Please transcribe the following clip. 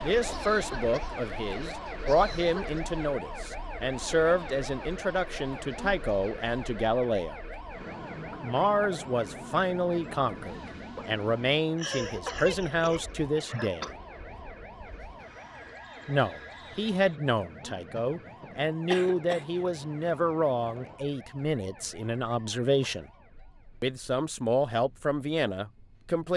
His first book of his brought him into notice and served as an introduction to Tycho and to Galileo. Mars was finally conquered and remains in his prison house to this day. No, he had known Tycho and knew that he was never wrong 8 minutes in an observation. With some small help from Vienna, complete